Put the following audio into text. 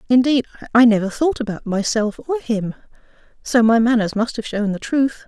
Indeed, I never thought about myself or him, so my manners must have shown the truth.